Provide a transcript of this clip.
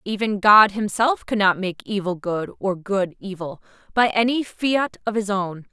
Even God himself could not make evil good or good evil by any fiat of his own.